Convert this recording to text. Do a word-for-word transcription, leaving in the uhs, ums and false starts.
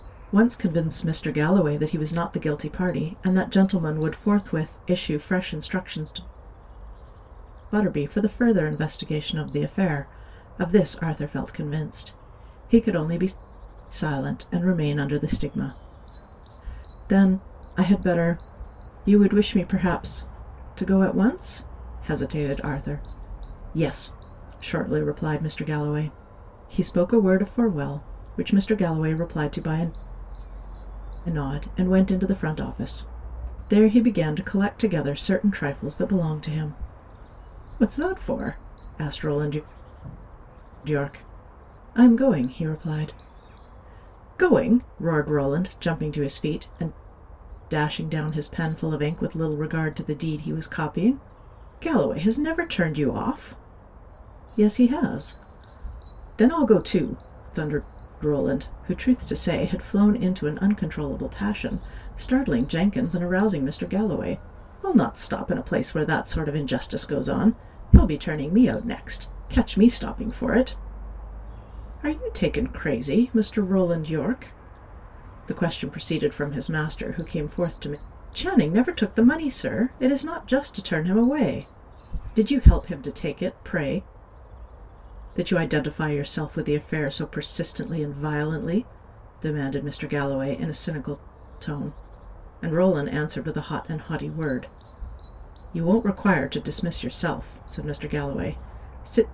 Once convinced Mister Galloway that he was not the guilty party, and that gentleman would forthwith issue fresh instructions to Butterby for the further investigation of the affair. Of this Arthur felt convinced. He could only be silent and remain under the stigma. "Then I had better... You would wish me, perhaps, to go at once?" hesitated Arthur. "Yes," shortly replied Mister Galloway. He spoke a word of farewell, which Mister Galloway replied to by an a nod, and went into the front office. There he began to collect together certain trifles that belonged to him. "What's that for?" asked Roland Yorke. "I am going," he replied. "Going?" roared Roland, jumping to his feet, and dashing down his pen full of ink with little regard to the deed he was copying. "Galloway has never turned you off." "Yes, he has." "Then I'll go too," thundered Roland, who, truth to say, had flown into an uncontrollable passion, startling Jenkins and arousing Mister Galloway. "I'll not stop in a place where that sort of injustice goes on. He'll be turning me out next. Catch me stopping for it." "Are you taken crazy, Mister Roland Yorke?" The question proceeded from his master, who came forth to me. "Channing never took the money, sir. It is not just to turn him away." "Did you help him to take it, pray, that you identify yourself with the affair so persistently and violently?" demanded Mister Galloway in a cynical tone, and Roland answered with a hot and haughty word. "You won't require to dismiss yourself," said Mister Galloway. "Sit